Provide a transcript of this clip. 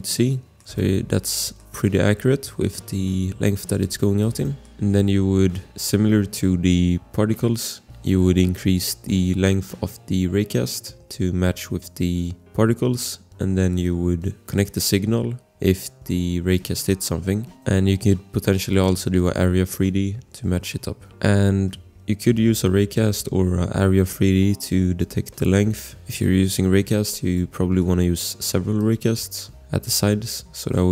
see. So that's pretty accurate with the length that it's going out in. And then you would, similar to the particles, you would increase the length of the raycast to match with the particles, and then you would connect the signal if the raycast hits something. And you could potentially also do an area 3D to match it up. And you could use a raycast or an area 3D to detect the length. If you're using raycast, you probably want to use several raycasts at the sides, so that